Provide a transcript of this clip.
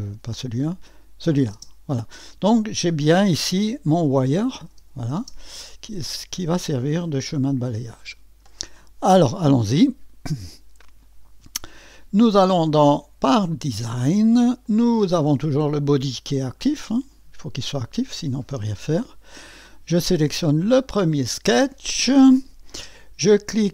pas celui-là, celui-là. Voilà. Donc j'ai bien ici mon wire, voilà, qui va servir de chemin de balayage. Alors allons-y. Nous allons dans Part Design. Nous avons toujours le body qui est actif. Hein. Il faut qu'il soit actif, sinon on ne peut rien faire. Je sélectionne le premier sketch. Je clique